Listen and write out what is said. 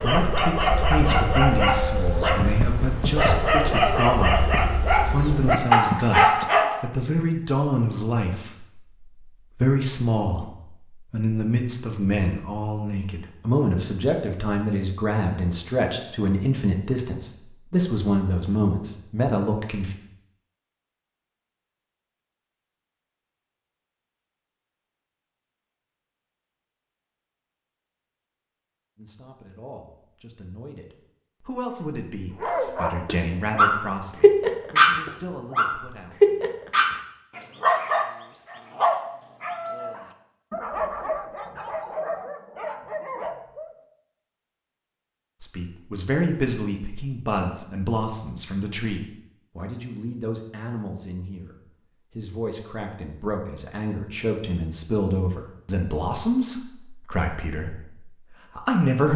What takes place within these souls when they have but just quitted God, find themselves dust, at the very dawn of life, very small, and in the midst of men all naked. A moment of subjective time that is grabbed and stretched to an infinite distance. This was one of those moments. Meta looked confused. Didn't stop it at all, just annoyed it. Who else would it be? Sputtered Jenny rather crossly, but she was still a little put out. Speak was very busily picking buds and blossoms from the tree. Why did you lead those animals in here? His voice cracked and broke as anger choked him and spilled over. And blossoms? Cried Peter. I never